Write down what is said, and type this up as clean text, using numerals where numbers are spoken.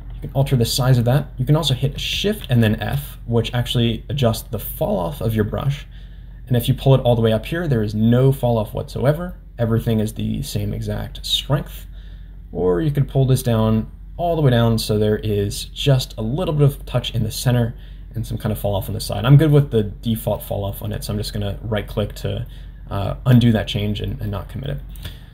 You can alter the size of that. You can also hit Shift and then F, which actually adjusts the fall off of your brush. And if you pull it all the way up here, there is no fall off whatsoever. Everything is the same exact strength. Or you could pull this down all the way down so there is just a little bit of touch in the center and some kind of fall off on the side. I'm good with the default fall off on it, so I'm just gonna right click to undo that change and not commit it.